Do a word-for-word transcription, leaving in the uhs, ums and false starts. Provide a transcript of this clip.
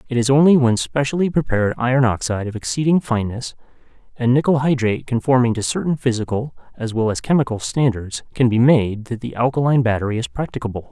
It is only when specially prepared iron oxide of exceeding fineness and nickel hydrate conforming to certain physical as well as chemical standards can be made that the alkaline battery is practicable.